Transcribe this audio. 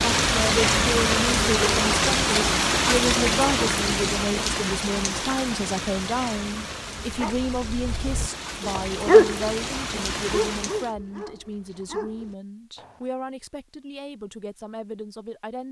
There was an advertisement with the notes in this morning's Times as I came down. If you dream of being kissed by or being very intimate with a woman friend, it means a disagreement. We are unexpectedly able to get some evidence of identity.